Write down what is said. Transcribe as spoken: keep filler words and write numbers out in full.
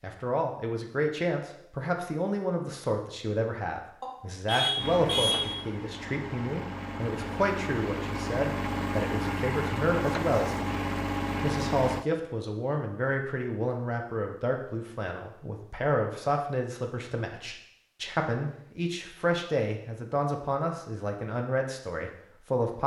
After all, it was a great chance, perhaps the only one of the sort that she would ever have. Missus Ashe well appropriated Katie this treat, he knew, and it was quite true what she said, that it was a favor to her as well as to me. Missus Hall's gift was a warm and very pretty woolen wrapper of dark blue flannel, with a pair of soft knitted slippers to match. Chapin, each fresh day as it dawns upon us is like an unread story, full of